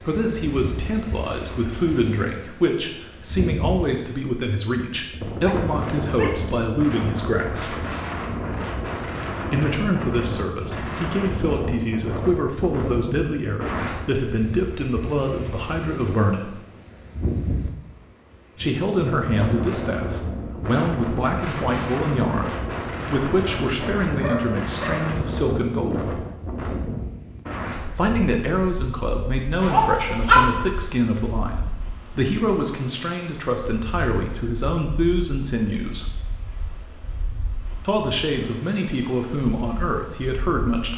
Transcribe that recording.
For this, he was tantalized with food and drink, which, seeming always to be within his reach, never mocked his hopes by eluding his grasp. In return for this service, he gave Philoctetes a quiver full of those deadly arrows that had been dipped in the blood of the Hydra of Lerna. She held in her hand a distaff, wound with black and white woolen yarn, with which were sparingly intermixed strands of silk and gold. Finding that arrows and club made no impression upon the thick skin of the lion, the hero was constrained to trust entirely to his own thews and sinews. Taught the shades of many people of whom on earth he had heard much